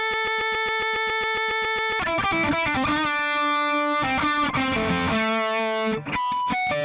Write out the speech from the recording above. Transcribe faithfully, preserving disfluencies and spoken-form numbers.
(no speech)